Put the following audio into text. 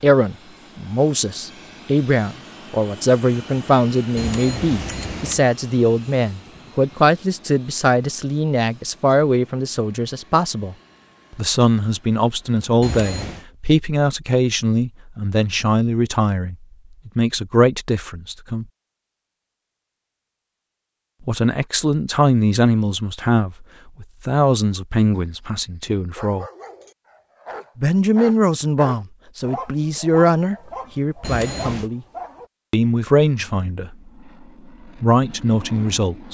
Aaron, Moses, Abraham, or whatever your confounded name may be," he said to the old man, who had quietly stood beside his lean nag as far away from the soldiers as possible. "The sun has been obstinate all day, peeping out occasionally and then shyly retiring. It makes a great difference to come. What an excellent time these animals must have, with thousands of penguins passing to and fro." "Benjamin Rosenbaum, so it please your honor," he replied humbly. "Beam with rangefinder. Right noting results.